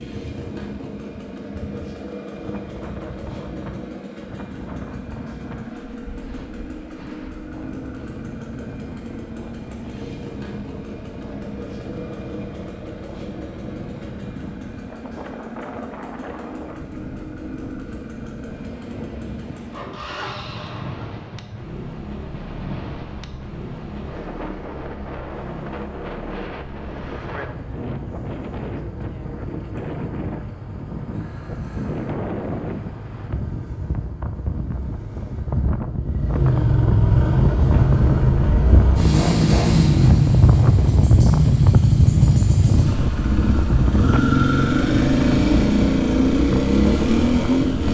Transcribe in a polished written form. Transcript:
(no speech)